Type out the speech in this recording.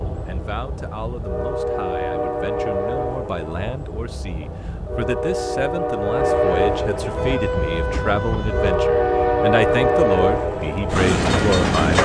and vowed to Allah the Most High I would venture no more by land or sea, for that this 7th and last voyage had surfeited me of travel and adventure, and I thank the Lord, be he praised and glorified,